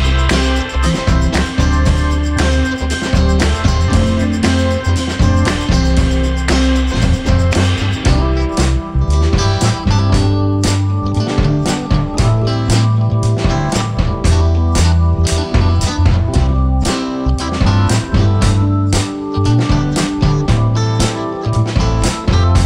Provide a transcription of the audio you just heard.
(no speech)